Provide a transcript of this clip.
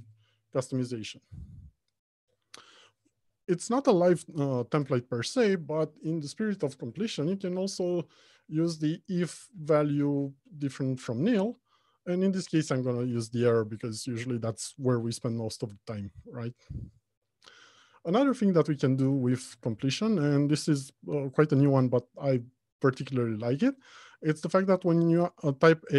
customization. It's not a live template per se, but in the spirit of completion, you can also use the if value different from nil. And in this case, I'm going to use the error because usually that's where we spend most of the time, right? Another thing that we can do with completion, and this is quite a new one, but I particularly like it, it's the fact that when you type